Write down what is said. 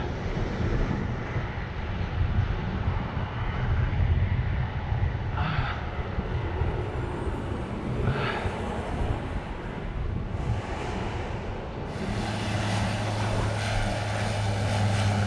(no speech)